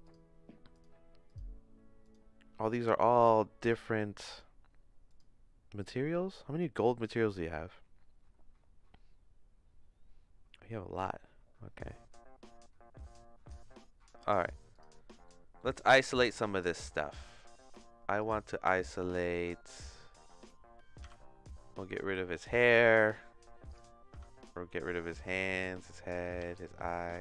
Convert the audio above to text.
Oh, these are all different materials? How many gold materials do you have? You have a lot. Okay. Alright. Let's isolate some of this stuff. I want to isolate... We'll get rid of his hair. Or get rid of his hands, his head, his eyes.